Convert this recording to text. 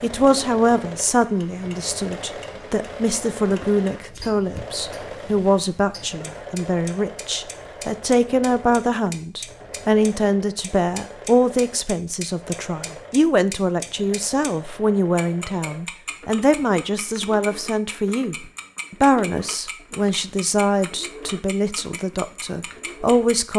It was, however, suddenly understood that Mr. Philogunac Coelebs, who was a bachelor and very rich, had taken her by the hand and intended to bear all the expenses of the trial. You went to a lecture yourself when you were in town, and they might just as well have sent for you. Baroness, when she desired to belittle the doctor, always